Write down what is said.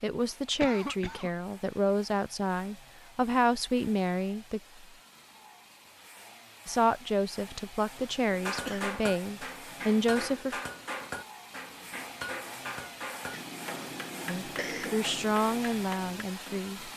It was the cherry tree carol that rose outside, of how sweet Mary sought Joseph to pluck the cherries for her babe, and Joseph grew strong and loud and free.